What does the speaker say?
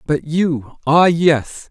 But you, ah yes,